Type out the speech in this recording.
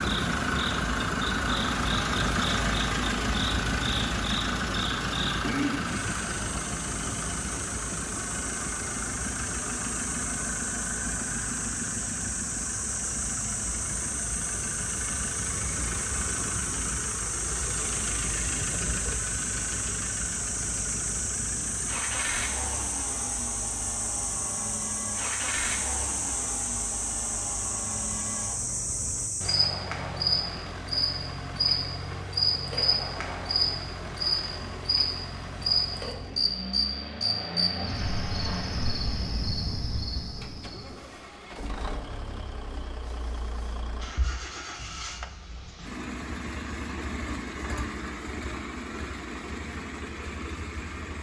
(no speech)